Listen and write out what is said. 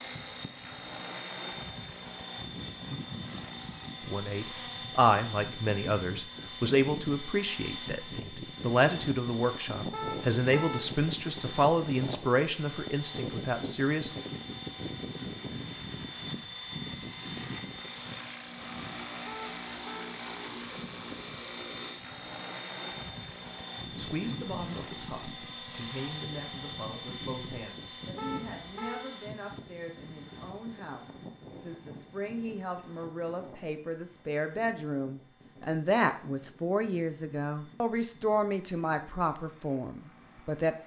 I, like many others, was able to appreciate that date. The latitude of the workshop has enabled the spinstress to follow the inspiration of her instinct without serious Squeeze the bottom of the top, containing the neck of the funnel, with both hands. But he had never been upstairs in his own house since the spring he helped Marilla paper the spare bedroom, and that was 4 years ago. Restore me to my proper form, but that